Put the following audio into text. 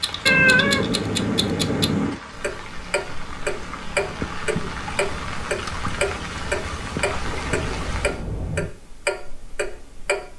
(no speech)